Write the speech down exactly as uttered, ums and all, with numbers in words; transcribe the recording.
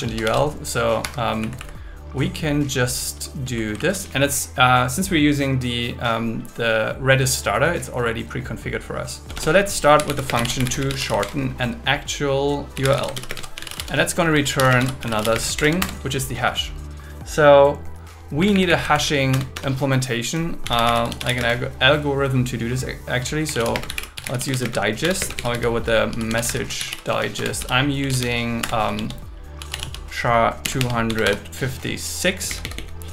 into U L. So um, we can just do this, and it's uh, since we're using the um, the Redis starter, it's already pre-configured for us. So let's start with the function to shorten an actual U R L, and that's going to return another string, which is the hash. So we need a hashing implementation, uh, like an alg algorithm to do this actually. So let's use a digest. I'll go with the message digest. I'm using um, S H A two fifty-six.